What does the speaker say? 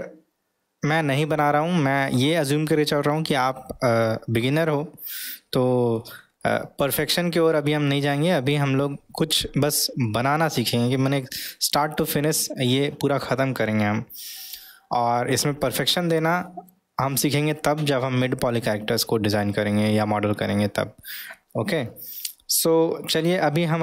मैं नहीं बना रहा हूँ, मैं ये अज्यूम करके चल रहा हूँ कि आप बिगिनर हो, तो परफेक्शन की ओर अभी हम नहीं जाएंगे। अभी हम लोग कुछ बस बनाना सीखेंगे कि मैंने स्टार्ट टू फिनिश ये पूरा ख़त्म करेंगे हम। और इसमें परफेक्शन देना हम सीखेंगे तब जब हम मिड पॉली कैरेक्टर्स को डिज़ाइन करेंगे या मॉडल करेंगे तब। ओके, सो चलिए अभी हम